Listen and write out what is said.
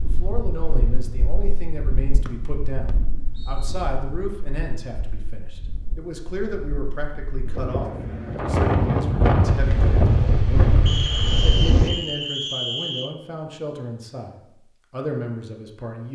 Floor linoleum is the only thing that remains to be put down. Outside, the roof and ends have to be finished. It was clear that we were practically cut off. Certain units were against heavy wind. He made an entrance by the window and found shelter inside. Other members of his party